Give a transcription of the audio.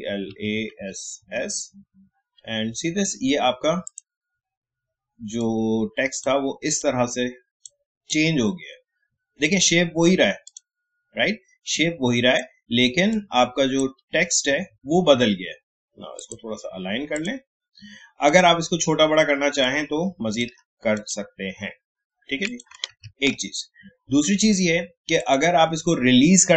LASS and सीधे ये आपका जो टेक्स्ट था वो इस तरह से चेंज हो गया। देखिए शेप वही रहा है, राइट, शेप वही रहा है, लेकिन आपका जो टेक्स्ट है वो बदल गया है। ना इसको थोड़ा सा अलाइन कर लें। अगर आप इसको छोटा बड़ा करना चाहें तो मजीद कर सकते हैं, ठीक है जी, एक चीज। दूसरी चीज ये है कि अगर आप इसको रिलीज